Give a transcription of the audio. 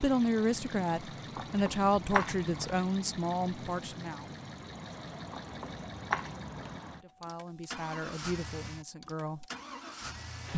on the aristocrat, and the child tortured its own small, parched mouth. Defile and bespatter a beautiful, innocent girl.